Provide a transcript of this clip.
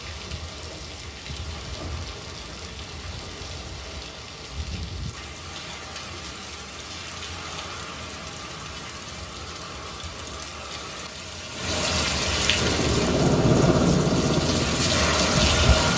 (no speech)